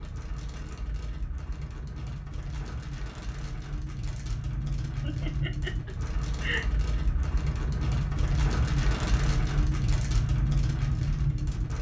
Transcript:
(no speech)